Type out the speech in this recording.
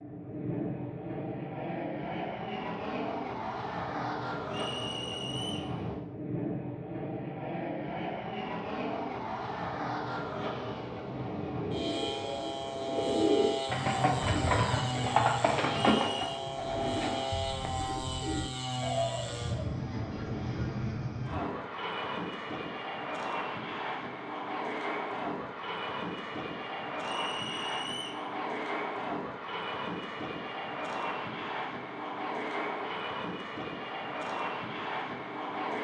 (no speech)